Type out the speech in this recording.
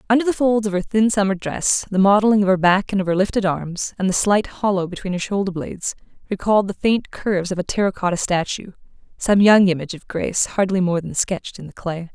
Under the folds of her thin summer dress, the modelling of her back and of her lifted arms, and the slight hollow between her shoulder blades, recalled the faint curves of a terracotta statue, some young image of Grace hardly more than sketched in the clay.